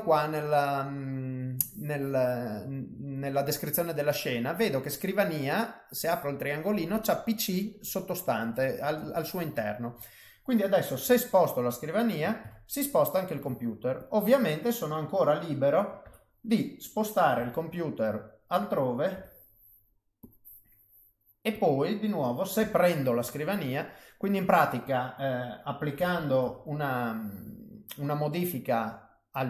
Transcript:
qua nella descrizione della scena vedo che scrivania, se apro il triangolino, c'ha PC sottostante al suo interno. Quindi adesso, se sposto la scrivania, si sposta anche il computer. Ovviamente sono ancora libero di spostare il computer altrove e poi di nuovo, se prendo la scrivania, quindi in pratica applicando una modifica al